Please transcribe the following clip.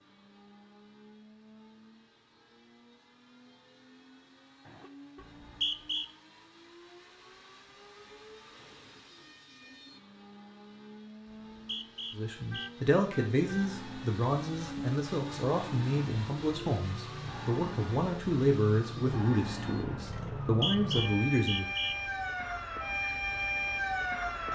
The delicate vases, the bronzes, and the silks are often made in humblest homes, the work of 1 or 2 laborers with rudest tools. The wives of the leaders in